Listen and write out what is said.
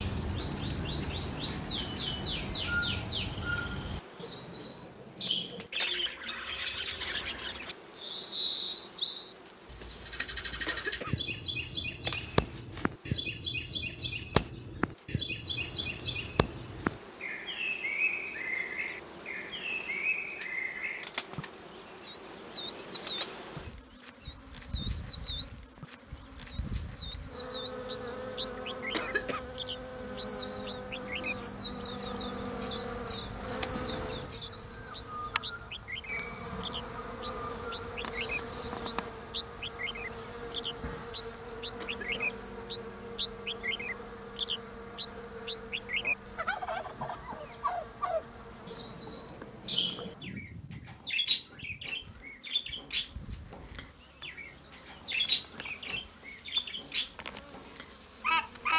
(no speech)